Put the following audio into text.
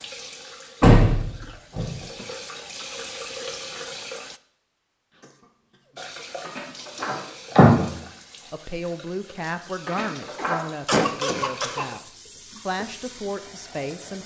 A pale blue cap or garment thrown up over the door, perhaps, flashed athwart the space and